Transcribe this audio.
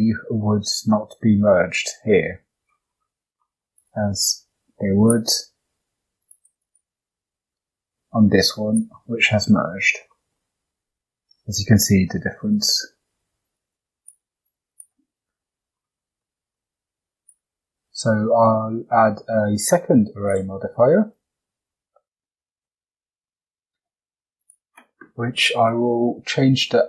would not be merged here, as they would on this one, which has merged. As you can see the difference. So I'll add a second array modifier, which I will change the